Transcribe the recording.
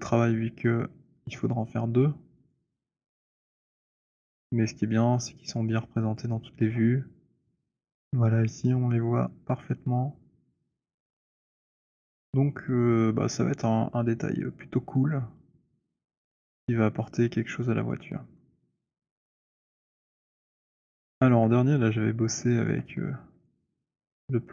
travail vu qu'il faudra en faire 2. Mais ce qui est bien, c'est qu'ils sont bien représentés dans toutes les vues. Voilà, ici on les voit parfaitement. Donc ça va être un détail plutôt cool qui va apporter quelque chose à la voiture. Alors en dernier, là j'avais bossé avec le